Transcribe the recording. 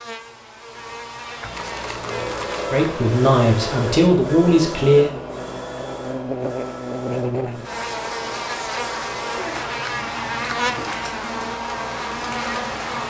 Break with knives until the wall is clear.